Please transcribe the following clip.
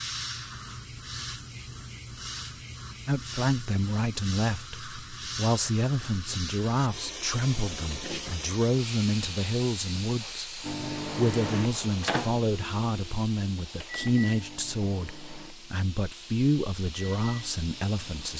outflanked them right and left, whilst the elephants and giraffes trampled them and drove them into the hills and woods, whither the Muslims followed hard upon them with the keen-edged sword, and but few of the giraffes and elephants